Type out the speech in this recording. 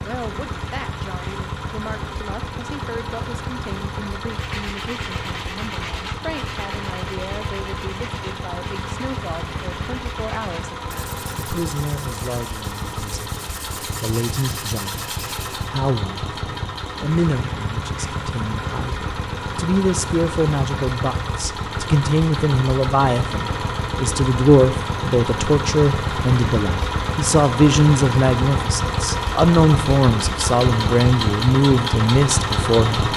Well, wouldn't that jolly, remarked Fluff, as he heard what was contained in the brief communication from the lumberman. Frank had an idea they would be visited by a big snowfall before 24 hours had passed. His man was larger than the blizzard, the latent giant, Howling, a minnow which is contained in powder. To be this fearful magical box, to contain within him a leviathan, is to the dwarf both a torture and a delight. He saw visions of magnificence, unknown forms of solemn grandeur moved in mist before him.